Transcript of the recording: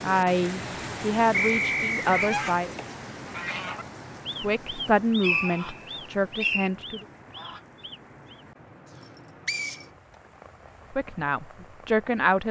He had reached the other side. Quick, sudden movement, jerked his hand to the... Quick now, jerking out his